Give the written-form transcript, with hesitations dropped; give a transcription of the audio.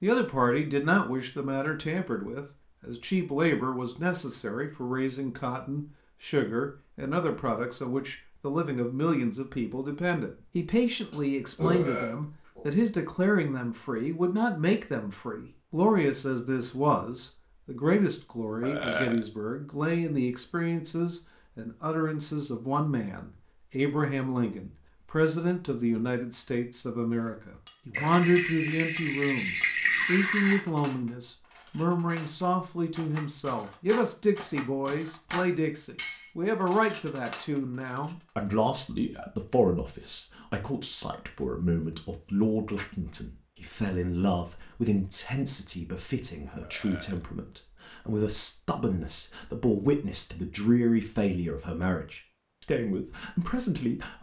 The other party did not wish the matter tampered with, as cheap labor was necessary for raising cotton, sugar, and other products on which the living of millions of people depended. He patiently explained to them that his declaring them free would not make them free. Glorious as this was, the greatest glory of Gettysburg lay in the experiences and utterances of one man, Abraham Lincoln, President of the United States of America. He wandered through the empty rooms, aching with loneliness, murmuring softly to himself, "Give us Dixie, boys, play Dixie. We have a right to that tune now." And lastly, at the Foreign Office, I caught sight for a moment of Lord Lackington. He fell in love with intensity befitting her true temperament, and with a stubbornness that bore witness to the dreary failure of her marriage. Staying with, and presently